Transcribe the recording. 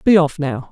Be off now.